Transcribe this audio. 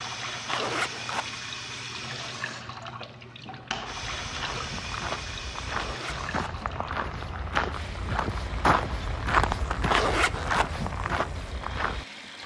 (no speech)